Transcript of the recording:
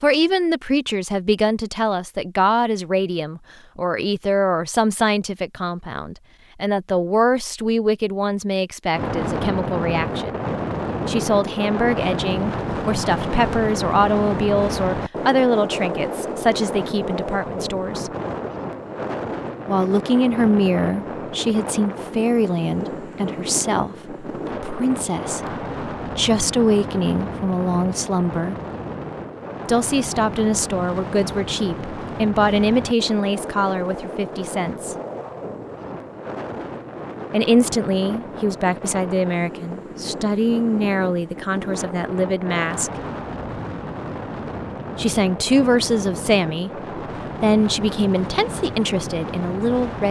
For even the preachers have begun to tell us that God is radium, or ether, or some scientific compound, and that the worst we wicked ones may expect is a chemical reaction. She sold Hamburg edging, or stuffed peppers, or automobiles, or other little trinkets, such as they keep in department stores. While looking in her mirror, she had seen fairyland and herself, a princess, just awakening from a long slumber. Dulcie stopped in a store where goods were cheap and bought an imitation lace collar with her 50 cents. And instantly, he was back beside the American, studying narrowly the contours of that livid mask. She sang 2 verses of Sammy, then she became intensely interested in a little red